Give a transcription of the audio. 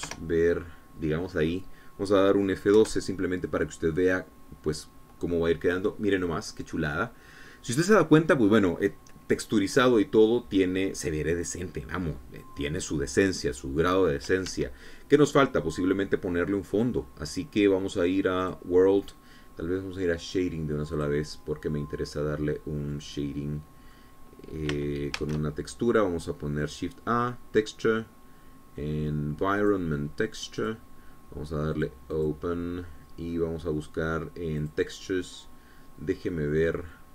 ver, digamos ahí, vamos a dar un F12 simplemente para que usted vea pues cómo va a ir quedando. Miren nomás, qué chulada. Si usted se da cuenta, pues bueno, texturizado y todo se ve decente, vamos, tiene su decencia, su grado de decencia. ¿Qué nos falta? Posiblemente ponerle un fondo, así que vamos a ir a World, tal vez vamos a ir a Shading de una sola vez, porque me interesa darle un Shading con una textura. Vamos a poner Shift A, Texture, Environment Texture, vamos a darle Open y vamos a buscar en Textures, déjeme ver.